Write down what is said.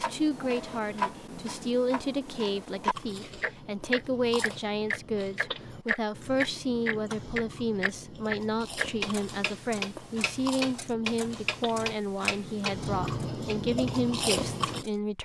too great-hearted to steal into the cave like a thief and take away the giant's goods without first seeing whether Polyphemus might not treat him as a friend, receiving from him the corn and wine he had brought, and giving him gifts in return.